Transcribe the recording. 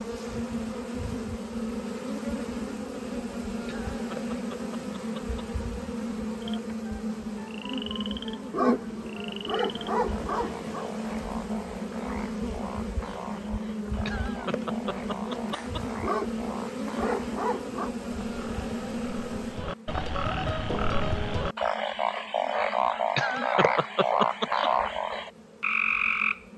(no speech)